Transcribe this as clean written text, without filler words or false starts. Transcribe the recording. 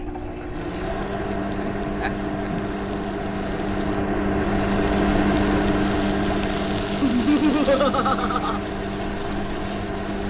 (no speech)